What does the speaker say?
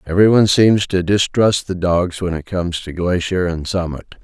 Everyone seems to distrust the dogs when it comes to Glacier and Summit.